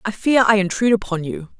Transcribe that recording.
I fear I intrude upon you.